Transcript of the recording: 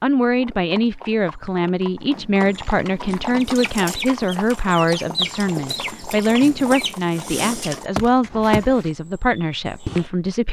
Unworried by any fear of calamity, each marriage partner can turn to account his or her powers of discernment by learning to recognize the assets as well as the liabilities of the partnership from disappearing.